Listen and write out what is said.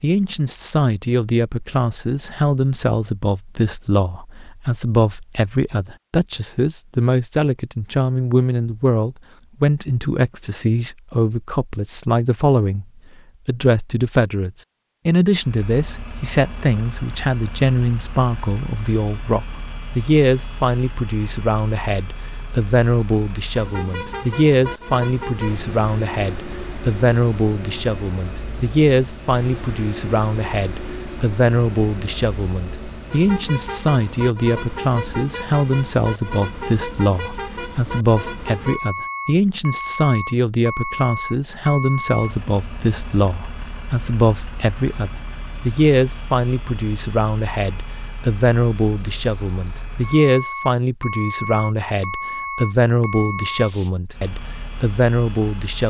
The ancient society of the upper classes held themselves above this law, as above every other. Duchesses, the most delicate and charming women in the world, went into ecstasies over couplets like the following, addressed to the federates. In addition to this, he said things which had the genuine sparkle of the old rock. The years finally produce around a head a venerable dishevelment. The years finally produce around a head a venerable dishevelment. The years finally produce around a head a venerable dishevelment. The ancient society of the upper classes held themselves above this law, as above every other. The ancient society of the upper classes held themselves above this law, as above every other. The years finally produce around a head a venerable dishevelment. The years finally produce around a head a venerable dishevelment. A venerable dishevelment.